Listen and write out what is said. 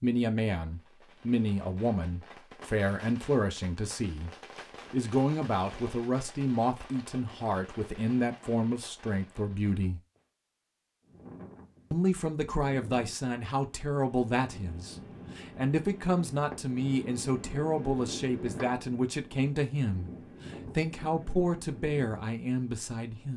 Many a man, many a woman, fair and flourishing to see, is going about with a rusty, moth-eaten heart within that form of strength or beauty. Only from the cry of thy Son, how terrible that is! And if it comes not to me in so terrible a shape as that in which it came to him, think how poor to bear I am beside him.